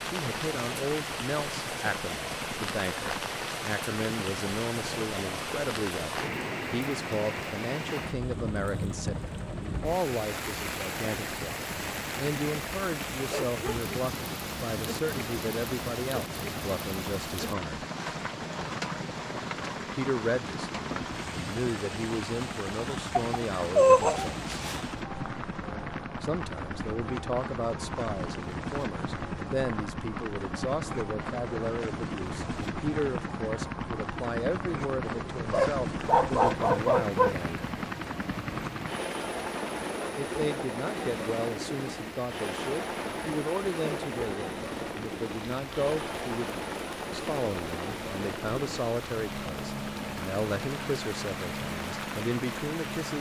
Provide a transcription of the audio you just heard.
He had hit on old Nels Ackerman, the banker. Ackerman was enormously and incredibly wealthy. He was called the financial king of American City. All life was a gigantic bluff, and you encouraged yourself in your bluffing by the certainty that everybody else was bluffing just as hard. Peter read this and knew that he was in for another stormy hour of elections. Sometimes there would be talk about spies and informers. Then these people would exhaust their vocabulary of abuse, and Peter, of course, would apply every word of it to himself and become wild with anger. If they did not get well as soon as he thought they should, he would order them to their work, and if they did not go, he would keep following them, and they found a solitary place. Nell let him kiss her several times, and in between the kisses